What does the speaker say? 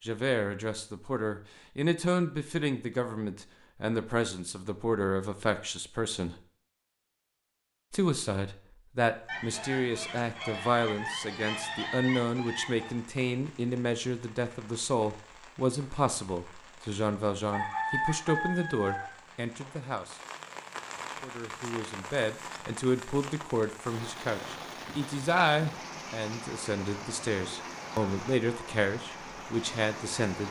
Javert addressed the porter in a tone befitting the government and the presence of the porter of a factious person. Suicide, that mysterious act of violence against the unknown which may contain in a measure the death of the soul, was impossible to Jean Valjean. He pushed open the door, entered the house. The porter, who was in bed and who had pulled the cord from his couch, "It is I," and ascended the stairs. A moment later the carriage, which had descended